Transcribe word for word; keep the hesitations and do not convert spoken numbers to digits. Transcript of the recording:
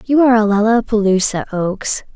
You are a Lollapalooza Oaks.